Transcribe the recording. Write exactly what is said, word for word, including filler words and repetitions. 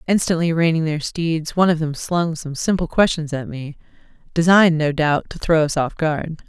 Instantly reining their steeds, one of them slung some simple questions at me, designed, no doubt, to throw us off guard.